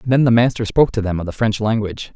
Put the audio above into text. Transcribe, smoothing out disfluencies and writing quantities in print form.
Then the master spoke to them of the French language.